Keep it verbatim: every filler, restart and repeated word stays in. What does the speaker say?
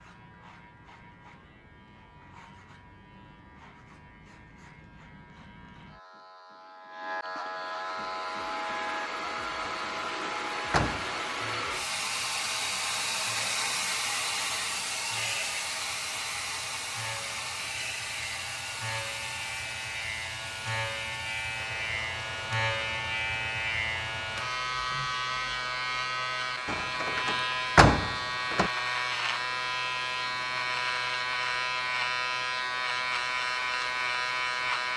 (no speech)